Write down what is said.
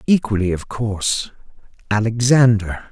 Equally, of course, Alexander.